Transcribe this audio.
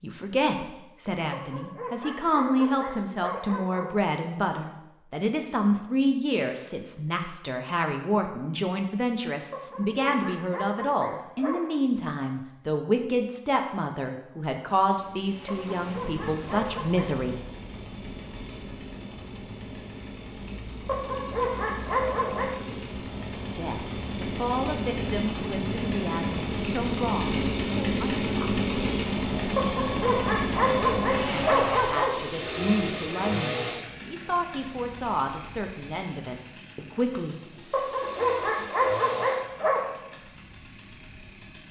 "You forget," said Anthony, as he calmly helped himself to more bread and butter, "that it is some 3 years since Master Harry Wharton joined the Venturists, and began to be heard of at all. In the meantime, the wicked stepmother, who had caused these 2 young people such misery death, to fall a victim to enthusiasms so wrong, so unpopular. As for this move to London, he thought he foresaw the certain end of it. Quickly